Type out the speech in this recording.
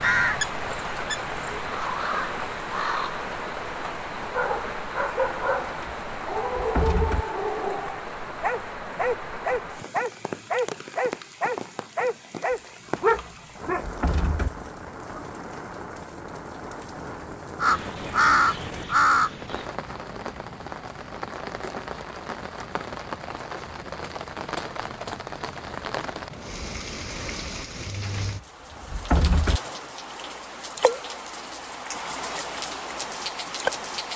(no speech)